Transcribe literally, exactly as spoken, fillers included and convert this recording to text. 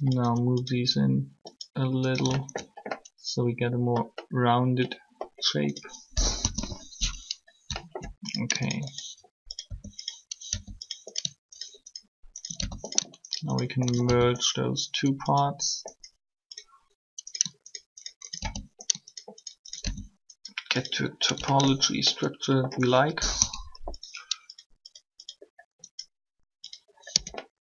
Now move these in a little so we get a more rounded shape. Okay. Now we can merge those two parts. Get to a topology structure that we like.